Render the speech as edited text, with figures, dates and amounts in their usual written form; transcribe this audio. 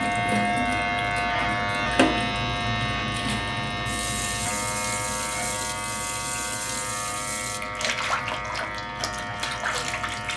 (no speech)